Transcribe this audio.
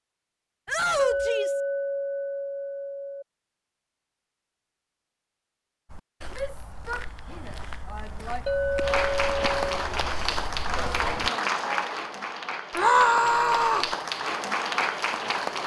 Oh, jeez!